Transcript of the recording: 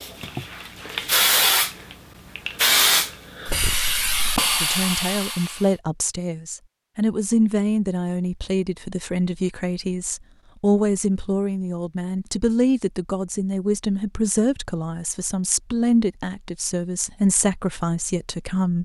He turned tail and fled upstairs, and it was in vain that Ione pleaded for the friend of Eucrates, always imploring the old man to believe that the gods in their wisdom had preserved Callias for some splendid act of service and sacrifice yet to come.